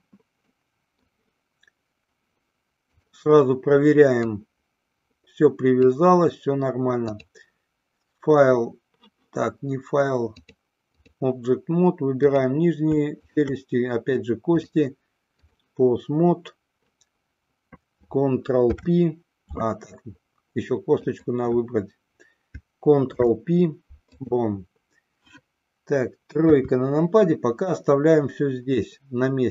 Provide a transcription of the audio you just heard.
Сразу проверяем, все привязалось, все нормально. Файл, так, не файл, Object Mode, выбираем нижние челюсти, опять же кости, Pose Mode, Ctrl-P, еще косточку надо выбрать, Ctrl-P, Bone. Так, тройка на нампаде, пока оставляем все здесь, на месте.